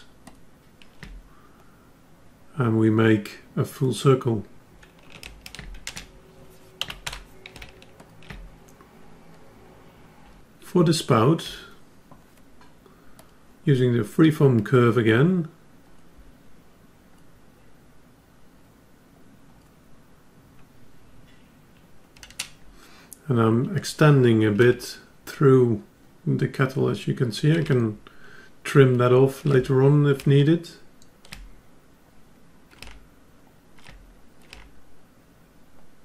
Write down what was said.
and we make a full circle. For the spout, using the freeform curve again, and I'm extending a bit through the kettle, as you can see. I can trim that off later on if needed.